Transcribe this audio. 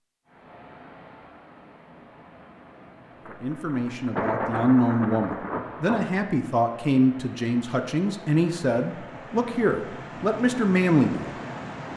for information about the unknown woman. Then a happy thought came to James Hutchings, and he said, "Look here, let Mr. Manley know."